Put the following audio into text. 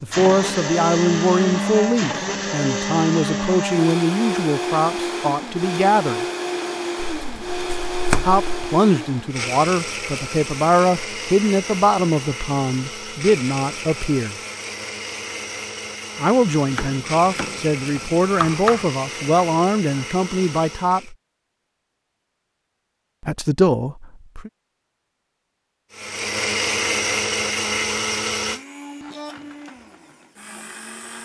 The forests of the island were in full leaf, and the time was approaching when the usual crops ought to be gathered. Hop plunged into the water, but the capybara, hidden at the bottom of the pond, did not appear. "I will join Pencroft," said the reporter, and both of us, well armed and accompanied by Top. At the door,